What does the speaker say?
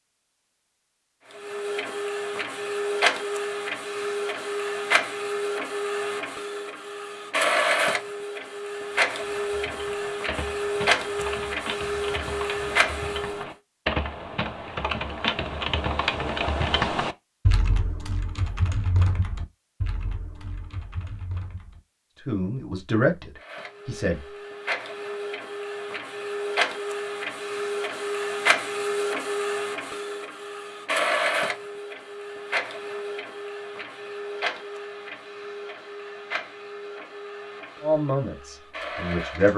To whom it was directed. He said, "All moments in which